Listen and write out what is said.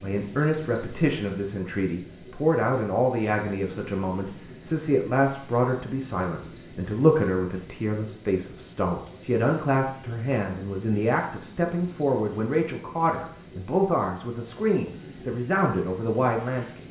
An earnest repetition of this entreaty, poured out in all the agony of such a moment, Sissy at last brought her to be silent, and to look at her with a tearless face of stone. She had unclasped her hand, and was in the act of stepping forward, when Rachel caught her in both arms with a scream that resounded over the wide landscape.